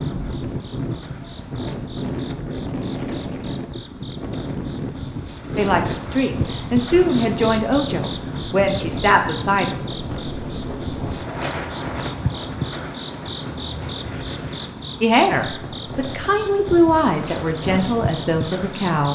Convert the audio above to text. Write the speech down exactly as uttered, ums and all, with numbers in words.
They liked the stream and soon had joined Ojo when she sat beside him. He hair, but kindly blue eyes that were gentle as those of a cow.